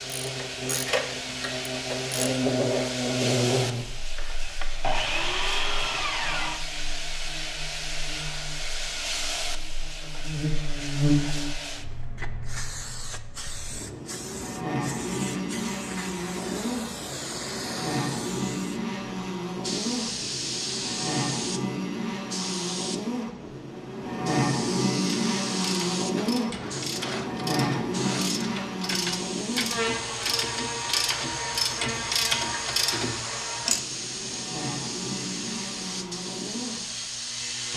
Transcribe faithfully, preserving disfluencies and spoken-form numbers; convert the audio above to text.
(no speech)